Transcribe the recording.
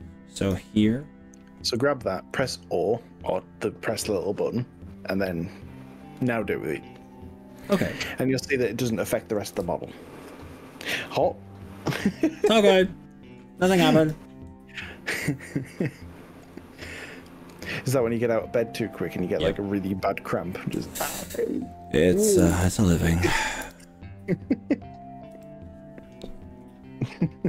So here. So grab that, press O, or press the little button, and then now do it. Okay. And you'll see that it doesn't affect the rest of the model. Hot. Okay. Nothing happened. Is that when you get out of bed too quick and you get like a really bad cramp? Just... It's a living.